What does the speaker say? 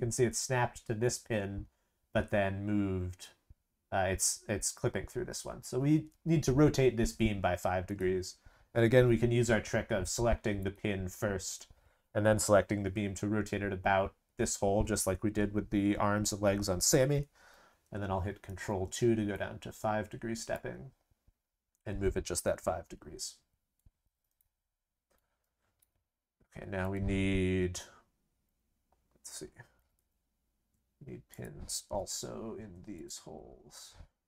You can see it's snapped to this pin, but then moved. It's clipping through this one. So we need to rotate this beam by 5 degrees. And again, we can use our trick of selecting the pin first and then selecting the beam to rotate it about this hole, just like we did with the arms and legs on Sammy. And then I'll hit Control 2 to go down to 5 degree stepping and move it just that 5 degrees. Okay, now we need, let's see, we need pins also in these holes.